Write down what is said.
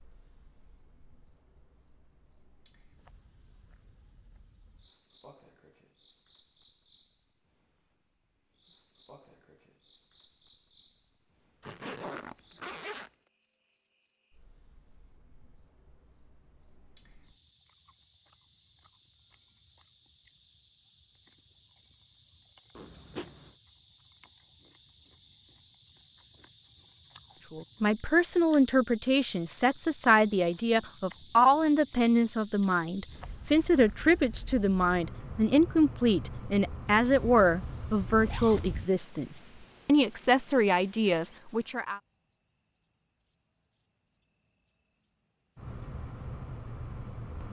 Fuck that cricket. Fuck that cricket. My personal interpretation sets aside the idea of all independence of the mind, since it attributes to the mind an incomplete and, as it were, a virtual existence. Any accessory ideas which are